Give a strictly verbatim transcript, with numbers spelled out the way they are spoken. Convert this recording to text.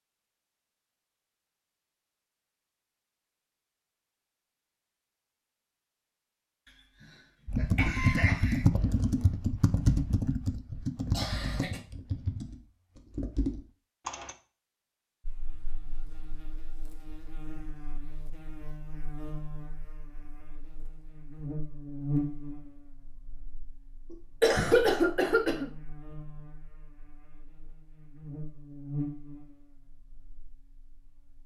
(no speech)